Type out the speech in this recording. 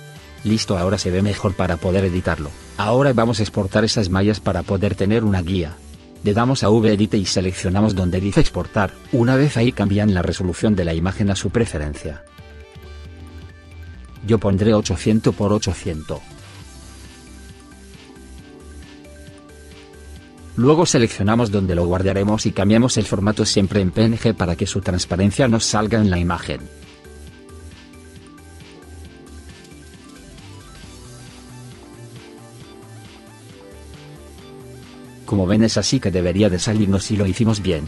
Listo, ahora se ve mejor para poder editarlo. Ahora vamos a exportar esas mallas para poder tener una guía. Le damos a V-Edit y seleccionamos donde dice exportar. Una vez ahí cambian la resolución de la imagen a su preferencia. Yo pondré 800 por 800. Luego seleccionamos donde lo guardaremos y cambiamos el formato siempre en PNG para que su transparencia nos salga en la imagen. Como ven, es así que debería de salirnos si lo hicimos bien.